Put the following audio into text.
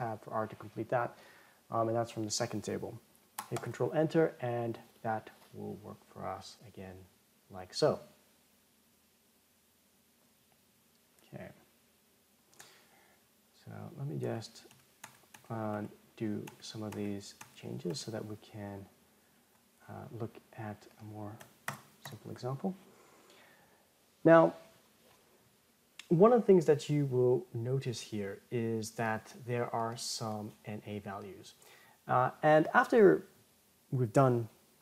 tab for R to complete that. And that's from the second table. Hit Control Enter, and that will work for us again, like so. Okay. So let me just do some of these changes so that we can look at a more simple example. Now, one of the things that you will notice here is that there are some NA values. And after we've done